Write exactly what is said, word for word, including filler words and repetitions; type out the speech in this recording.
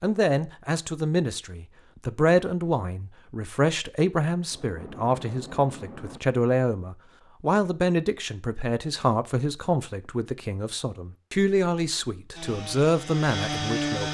And then, as to the ministry, the bread and wine refreshed Abraham's spirit after his conflict with Chedorlaomer, while the benediction prepared his heart for his conflict with the king of Sodom. Peculiarly sweet to observe the manner in which